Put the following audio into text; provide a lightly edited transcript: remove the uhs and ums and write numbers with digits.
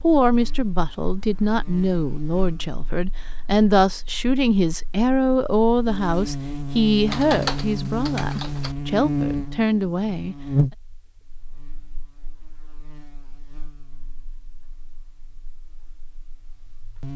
Poor Mr. Buttle did not know Lord Chelford, and thus shooting his arrow o'er the house, he hurt his brother. Chelford turned away.